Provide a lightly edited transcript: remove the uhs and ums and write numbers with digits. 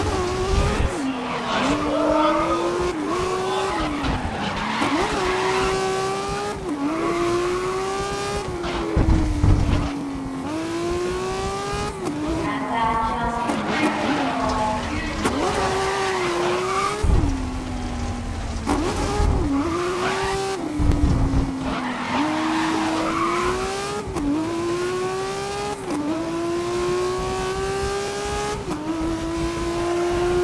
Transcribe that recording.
(no speech)